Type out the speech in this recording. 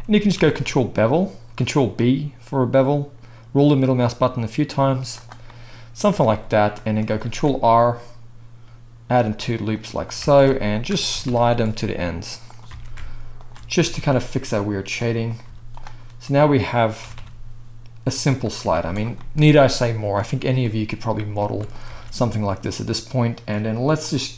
And you can just go Control Bevel, Control B for a bevel, roll the middle mouse button a few times, something like that, and then go Control R, add in 2 loops like so, and just slide them to the ends, just to kind of fix that weird shading. So now we have a simple slide. I mean, need I say more? I think any of you could probably model something like this at this point. And then let's just